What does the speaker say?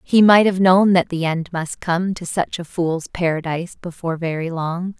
He might have known that the end must come to such a fool's paradise before very long.